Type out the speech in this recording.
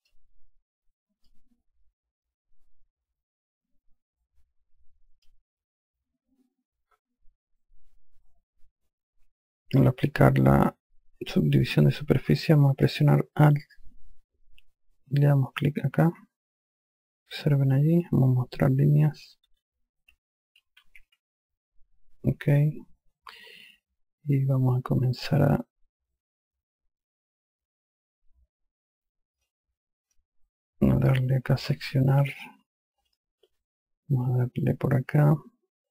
Al aplicar la subdivisión de superficie vamos a presionar Alt, le damos clic acá, observen allí, vamos a mostrar líneas, ok, y vamos a comenzar a darle acá a seccionar, vamos a darle por acá,